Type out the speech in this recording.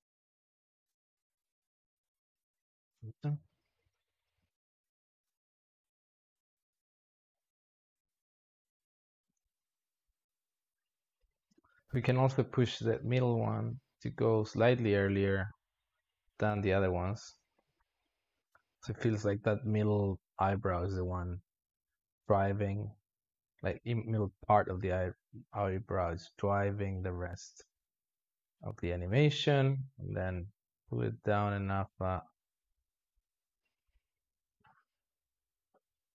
Puta. We can also push that middle one to go slightly earlier than the other ones. So it feels like that middle eyebrow is the one driving, like middle part of the eyebrow is driving the rest of the animation, and then pull it down enough